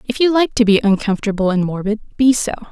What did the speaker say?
If you like to be uncomfortable and morbid, be so.